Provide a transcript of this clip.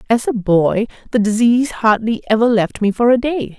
As a boy, the disease hardly ever left me for a day.